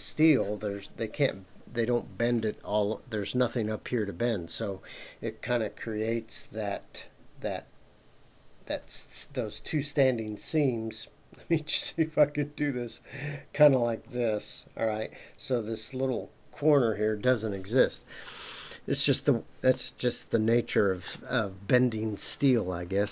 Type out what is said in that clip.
steel, they don't bend it all. There's nothing up here to bend, so it kind of creates those two standing seams. Let me just see if I could do this kind of like this. All right, so this little corner here doesn't exist. It's just that's just the nature of bending steel, I guess.